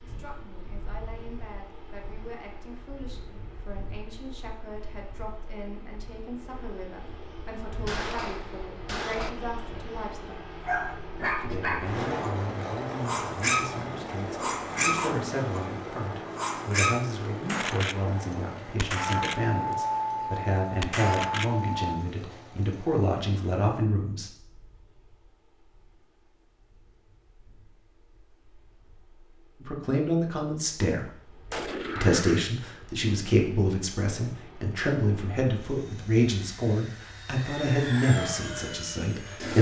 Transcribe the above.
struck me as I lay in bed that we were acting foolishly, for an ancient shepherd had dropped in and taken supper with us, and foretold a valley full and great disaster to livestock. Each quarter several apart, where the houses were poor dwellings in the occupation of single families, but had long degenerated into poor lodgings let off in rooms. Proclaimed on the common stair, attestation that she was capable of expressing, and trembling from head to foot with rage and scorn, I thought I had never seen such a sight.